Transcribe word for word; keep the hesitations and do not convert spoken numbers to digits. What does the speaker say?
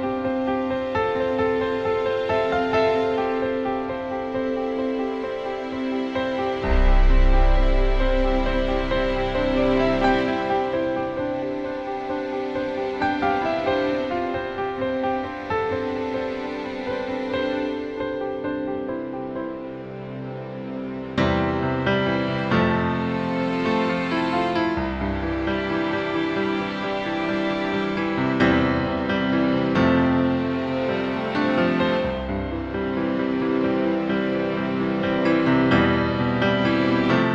(no speech)